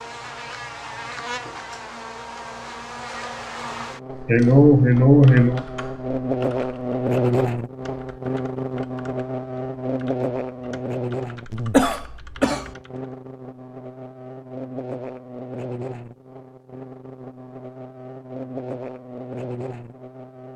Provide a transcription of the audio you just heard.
Hello, hello, hello.